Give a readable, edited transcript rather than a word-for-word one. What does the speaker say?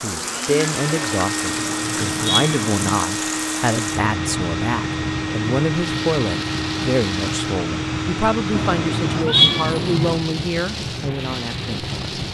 who, thin and exhausted, was blind of one eye, had a bad sore back, and one of his forelegs very much swollen. You probably find your situation horribly lonely here, I went on after a pause.